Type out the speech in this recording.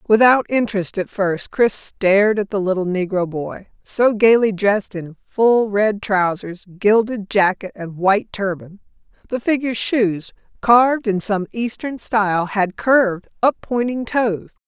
Without interest at first, Chris stared at the little Negro boy, so gaily dressed in full red trousers, gilded jacket, and white turban. The figure's shoes, carved in some Eastern style, had curved, up-pointing toes.